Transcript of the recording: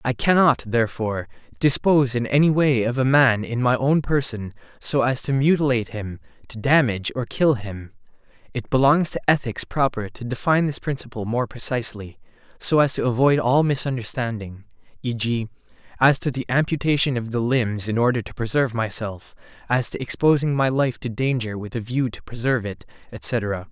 I cannot, therefore, dispose in any way of a man in my own person so as to mutilate him, to damage or kill him. It belongs to ethics proper to define this principle more precisely, so as to avoid all misunderstanding, e.g., as to the amputation of the limbs in order to preserve myself, as to exposing my life to danger with a view to preserve it, etc.